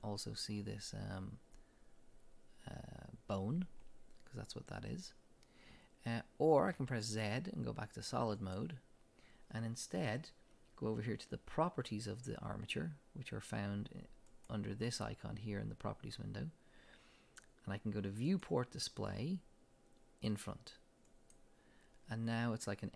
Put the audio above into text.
also see this bone, because that's what that is. Or I can press Z and go back to solid mode, and instead go over here to the properties of the armature, which are found under this icon here in the properties window, and I can go to viewport display in front, and now it's like an